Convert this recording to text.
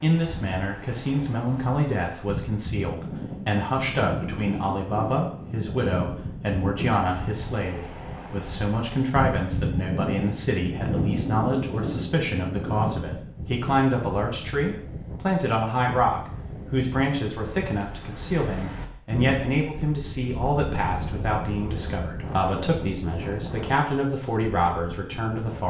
In this manner, Cassim's melancholy death was concealed and hushed up between Ali Baba, his widow, and Morgiana, his slave, with so much contrivance that nobody in the city had the least knowledge or suspicion of the cause of it. He climbed up a large tree, planted on a high rock, whose branches were thick enough to conceal him, and yet enabled him to see all that passed without being discovered. Baba took these measures. The captain of the 40 robbers returned to the forest.